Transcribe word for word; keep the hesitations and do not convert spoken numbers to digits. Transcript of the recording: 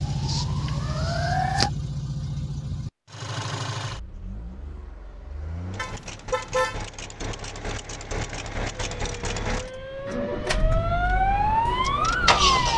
(no speech)